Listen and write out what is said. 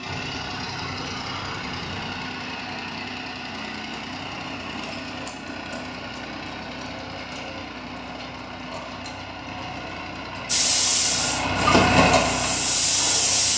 (no speech)